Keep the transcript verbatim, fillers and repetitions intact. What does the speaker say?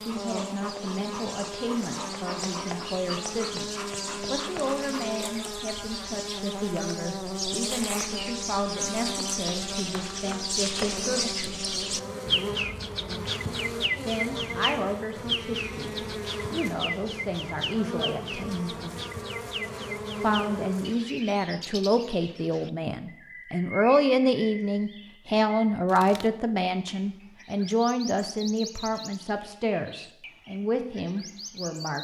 ought not the mental attainment of his employer's business. But the older man kept in touch with the younger, even after he found it necessary to dispense with his services. Then I ordered his history. You know, those things are easily obtained. Found an easy matter to locate the old man, and early in the evening, Helen arrived at the mansion and joined us in the apartments upstairs, and with him were Mark